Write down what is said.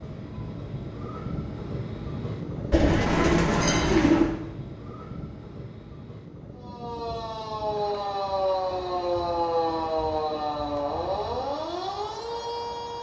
(no speech)